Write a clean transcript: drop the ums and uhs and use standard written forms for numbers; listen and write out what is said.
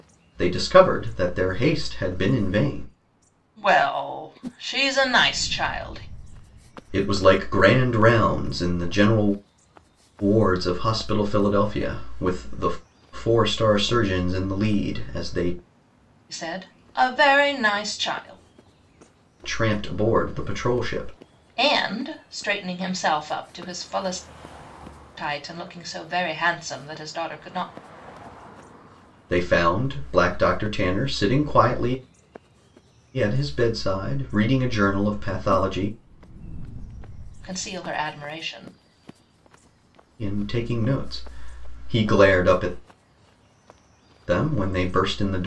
They discovered that their haste had been in vain. Well, she's a nice child. It was like grand rounds in the general wards of Hospital Philadelphia, with the 4-star surgeons in the lead as they said, "A very nice child," tramped aboard the patrol ship. And, straightening himself up to his fullest height and looking so very handsome that his daughter could not, they found Black Dr. Tanner sitting quietly at his bedside, reading a journal of pathology, conceal her admiration, in taking notes. He glared up at them when they burst in the